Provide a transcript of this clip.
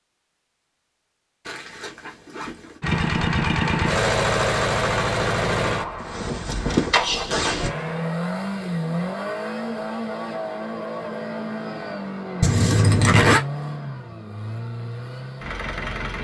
(no speech)